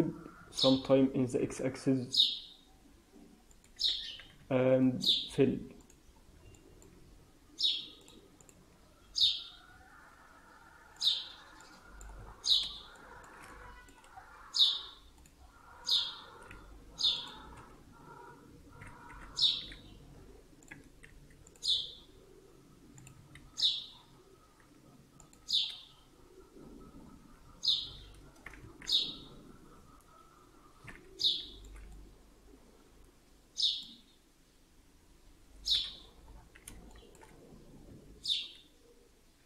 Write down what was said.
some time in the x-axis and fill.